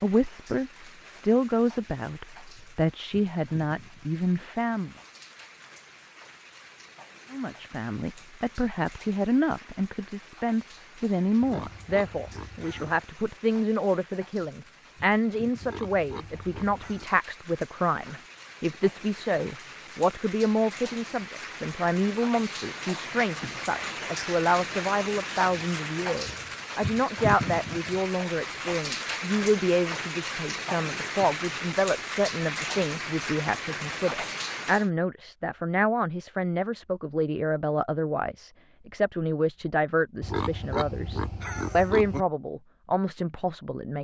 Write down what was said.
A whisper still goes about that she had not even family. So much family that perhaps he had enough and could dispense with any more. Therefore, we shall have to put things in order for the killing, and in such a way that we cannot be taxed with a crime. If this be so, what could be a more fitting subject than primeval monsters whose strength is such as to allow a survival of thousands of years? I do not doubt that, with your longer experience, you will be able to dissipate some of the fog which envelops certain of the things which we have to consider. Adam noticed that from now on his friend never spoke of Lady Arabella otherwise, except when he wished to divert the suspicion of others. However improbable, almost impossible it may